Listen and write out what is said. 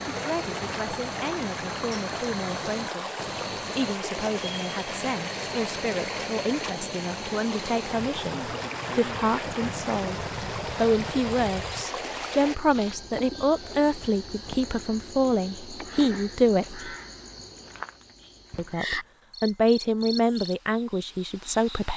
dreaded addressing any other form of female acquaintance, even supposing they had sense, or spirit, or interest enough to undertake her mission. With heart and soul, though in few words, Jem promised that if aught earthly could keep her from falling, he would do it. He spoke up, and bade him remember the anguish he should so prepare